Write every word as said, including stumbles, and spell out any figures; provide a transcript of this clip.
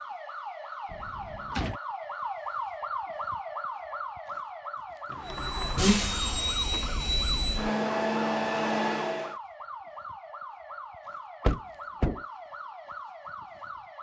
(no speech)